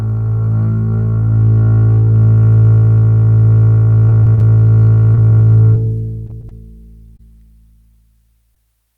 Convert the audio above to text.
(no speech)